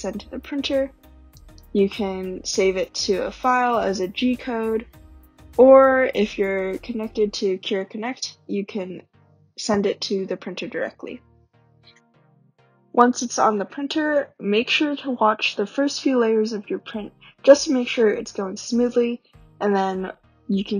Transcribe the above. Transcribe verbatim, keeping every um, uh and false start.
send to the printer. You can save it to a file as a G code, or if you're connected to Cura Connect, you can send it to the printer directly. Once it's on the printer, make sure to watch the first few layers of your print just to make sure it's going smoothly, and then you can